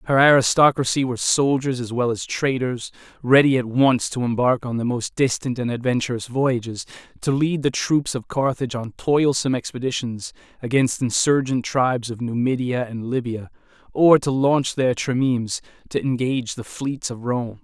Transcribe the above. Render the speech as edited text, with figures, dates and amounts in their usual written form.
Her aristocracy were soldiers as well as traders, ready at once to embark on the most distant and adventurous voyages, to lead the troops of Carthage on toilsome expeditions against insurgent tribes of Numidia and Libya, or to launch their triremes to engage the fleets of Rome.